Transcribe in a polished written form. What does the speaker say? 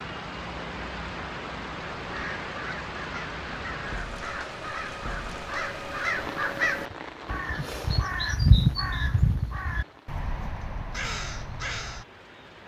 (no speech)